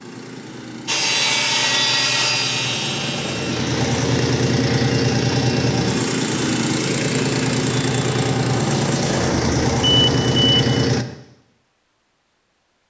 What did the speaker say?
(no speech)